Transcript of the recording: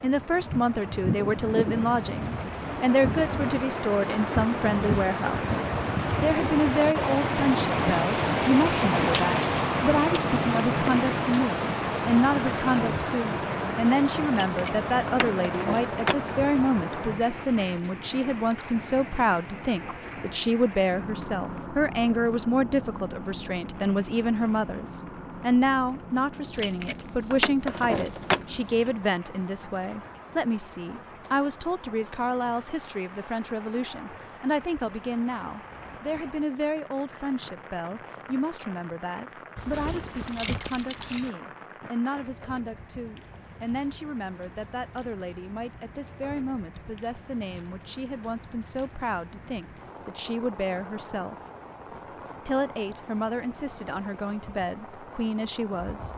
In the first month or two they were to live in lodgings, and their goods were to be stored in some friendly warehouse. There had been a very old friendship, Belle, you must remember that, but I was speaking of his conduct to you, and not of his conduct to—" and then she remembered that that other lady might at this very moment possess the name which she had once been so proud to think that she would bear herself. Her anger was more difficult of restraint than was even her mother's, and now, not restraining it, but wishing to hide it, she gave it vent in this way. "Let me see. I was told to read Carlyle's History of the French Revolution, and I think I'll begin now. There had been a very old friendship, Belle, you must remember that, but I was speaking of his conduct to me, and not of his conduct to—" and then she remembered that that other lady might at this very moment possess the name which she had once been so proud to think that she would bear herself. Till at 8 her mother insisted on her going to bed, queen as she was.